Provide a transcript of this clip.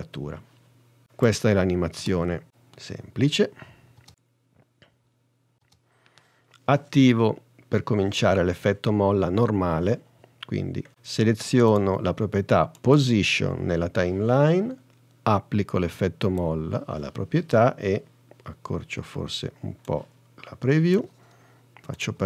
cattura. Questa è l'animazione semplice. Attivo per cominciare l'effetto molla normale, quindi seleziono la proprietà Position nella timeline, applico l'effetto molla alla proprietà e accorcio forse un po' la preview, faccio